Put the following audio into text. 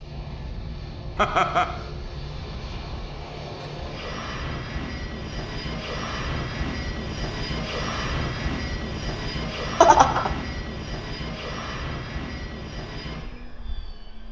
(no speech)